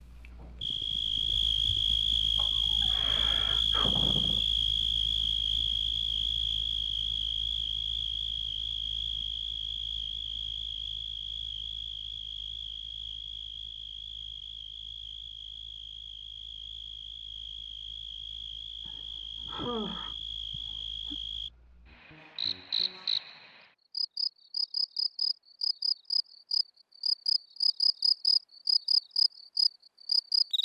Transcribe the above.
(no speech)